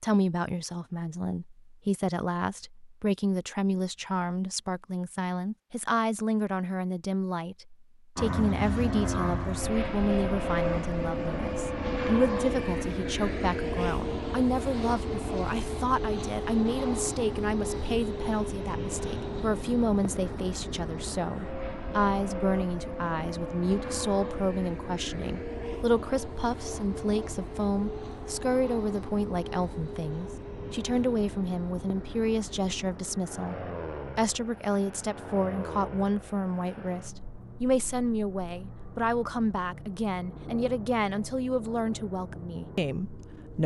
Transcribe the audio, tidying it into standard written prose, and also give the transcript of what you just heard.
"Tell me about yourself, Magdalene," he said at last, breaking the tremulous, charmed, sparkling silence. His eyes lingered on her in the dim light, taking in every detail of her sweet womanly refinement and loveliness. And with difficulty he choked back a groan. "I never loved before. I thought I did. I made a mistake, and I must pay the penalty of that mistake." For a few moments they faced each other so, eyes burning into eyes with mute soul-probing and questioning. Little crisp puffs and flakes of foam scurried over the point like elfin things. She turned away from him with an imperious gesture of dismissal. Esterbrook Elliott stepped forward and caught one firm white wrist. "You may send me away, but I will come back again and yet again until you have learned to welcome me."